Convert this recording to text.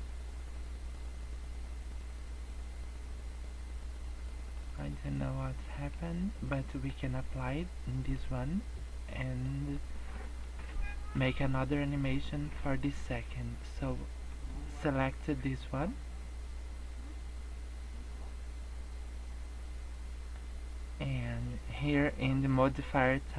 I don't know what happened, but we can apply it in this one and make another animation for this second. So select this one, and here in the modifier